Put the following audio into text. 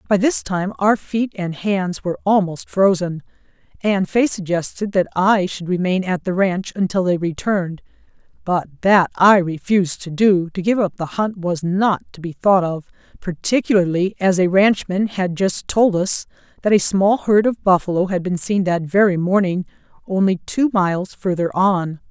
By this time, our feet and hands were almost frozen, and Faye suggested that I should remain at the ranch until they returned, but that I refused to do. To give up the hunt was not to be thought of, particularly as a ranchman had just told us that a small herd of buffalo had been seen that very morning, only 2 miles further on.